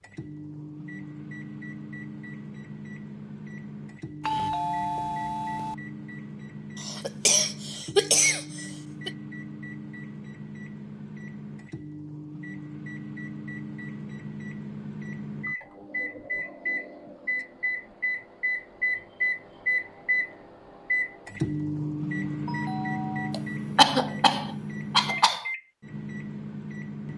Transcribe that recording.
(no speech)